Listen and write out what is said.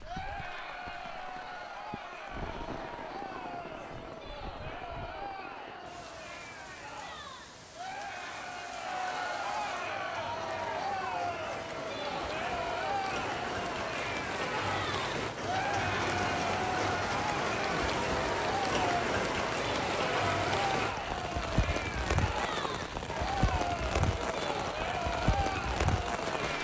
(no speech)